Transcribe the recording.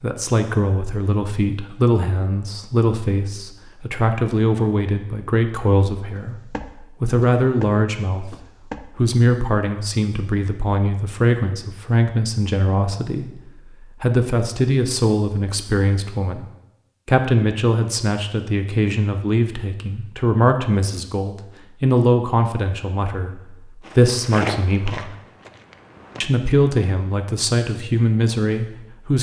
That slight girl with her little feet, little hands, little face, attractively overweighted by great coils of hair, with a rather large mouth, whose mere parting seemed to breathe upon you the fragrance of frankness and generosity, had the fastidious soul of an experienced woman. Captain Mitchell had snatched at the occasion of leave-taking to remark to Mrs. Gold, in a low confidential mutter, "This marks an epoch," which appealed to him like the sight of human misery